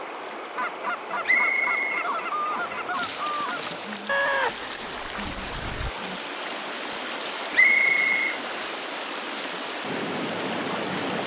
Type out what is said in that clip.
(no speech)